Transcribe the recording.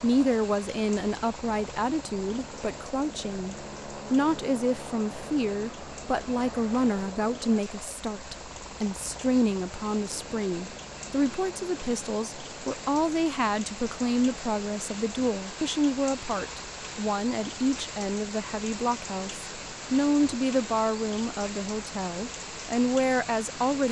Neither was in an upright attitude, but crouching, not as if from fear, but like a runner about to make a start, and straining upon the spring. The reports of the pistols were all they had to proclaim the progress of the duel. Cushions were apart, one at each end of the heavy blockhouse, known to be the bar-room of the hotel, and where, as already